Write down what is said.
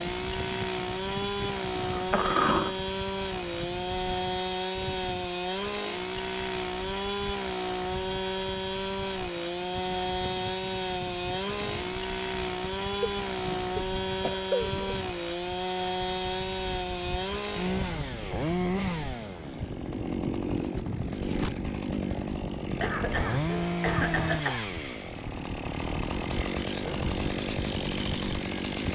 (no speech)